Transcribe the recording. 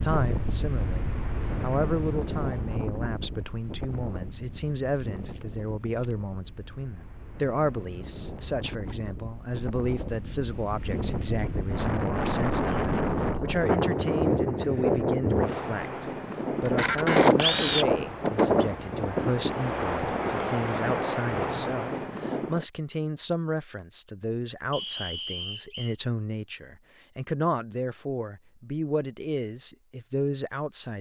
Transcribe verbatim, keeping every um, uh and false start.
Time, similarly. However little time may elapse between two moments, it seems evident that there will be other moments between them. There are beliefs, such, for example, as the belief that physical objects exactly resemble our sense data, which are entertained until we begin to reflect, but are found to melt away when subjected to a close inquiry to things outside itself, must contain some reference to those outside things in its own nature, and could not, therefore, be what it is if those outside